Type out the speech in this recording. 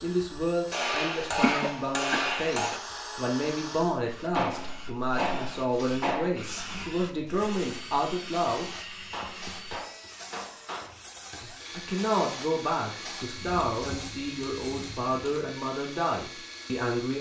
In this world's endless time bound space, one may be born at last to march in a sovereign race. He was determined out of love. I cannot go back to starve and see your old father and mother die. The angry